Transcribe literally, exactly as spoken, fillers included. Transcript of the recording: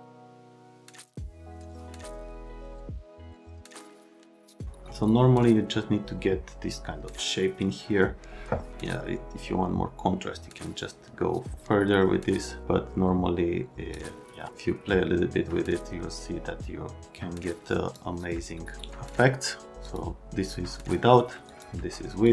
So normally you just need to get this kind of shape in here. Yeah, it, if you want more contrast, you can just go further with this, but normally uh, yeah, if you play a little bit with it, you'll see that you can get uh, amazing effects. So this is without, this is with.